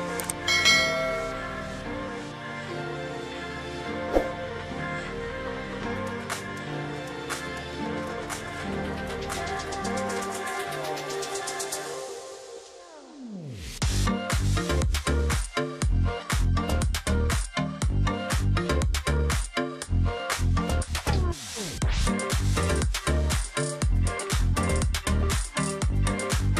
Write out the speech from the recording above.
(no speech)